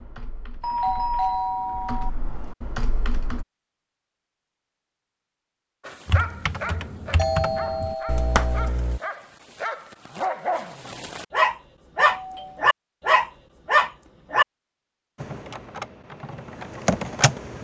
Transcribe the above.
(no speech)